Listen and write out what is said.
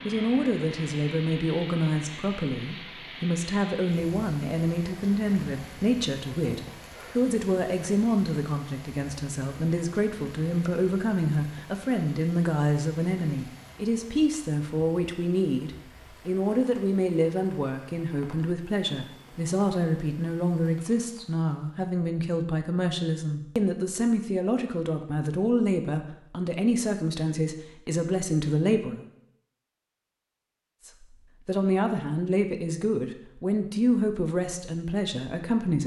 But in order that his labor may be organized properly, he must have only one enemy to contend with, nature to wit, who as it were eggs him on to the conflict against herself and is grateful to him for overcoming her, a friend in the guise of an enemy. It is peace, therefore, which we need, in order that we may live and work in hope and with pleasure. This art, I repeat, no longer exists now, having been killed by commercialism, in that the semi-theological dogma that all labor, under any circumstances, is a blessing to the laborer. That on the other hand, labor is good, when due hope of rest and pleasure accompanies